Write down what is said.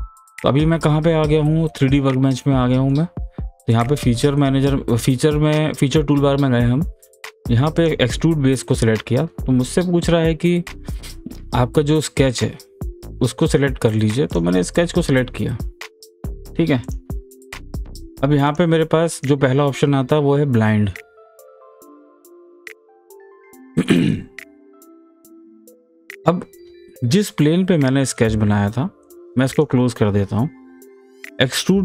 तो अभी मैं कहाँ पे आ गया हूँ, 3D वर्कबेंच में आ गया हूँ मैं। तो यहाँ pay feature manager, feature tool bar में गए हम। यहाँ पे एक्सट्रूड बेस को सिलेक्ट किया, तो मुझसे पूछ रहा है कि आपका जो स्केच है उसको सिलेक्ट कर लीजिए। तो मैंने स्केच को सिलेक्ट किया, ठीक है। अब यहाँ पे मेरे पास जो पहला ऑप्शन आता है वो है ब्लाइंड। अब जिस प्लेन पे मैंने स्केच बनाया था मैं इसको क्लोज कर देता हूँ। एक्सट्रूड